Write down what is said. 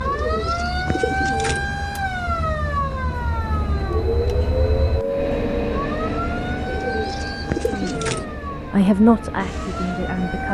I have not acted in the unbecoming